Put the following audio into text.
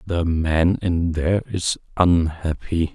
The man in there is unhappy.